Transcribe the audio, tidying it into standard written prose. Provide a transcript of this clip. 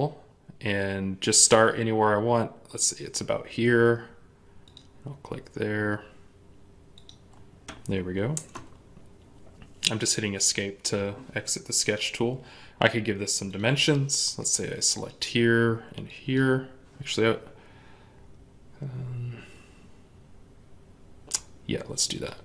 and just start anywhere I want. Let's see, it's about here. I'll click there. There we go. I'm just hitting escape to exit the sketch tool. I could give this some dimensions. Let's say I select here and here. Actually, yeah, let's do that.